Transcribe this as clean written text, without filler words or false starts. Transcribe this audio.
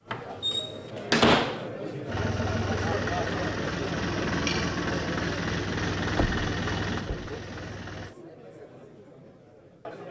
(no speech)